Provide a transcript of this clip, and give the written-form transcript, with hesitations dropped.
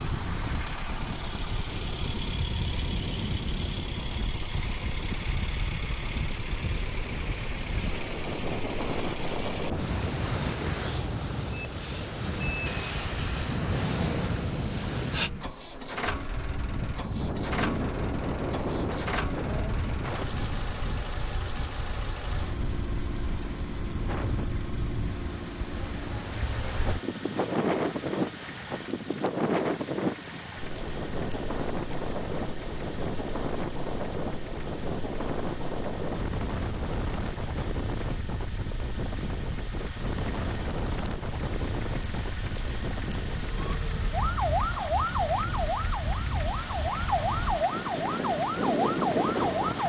(no speech)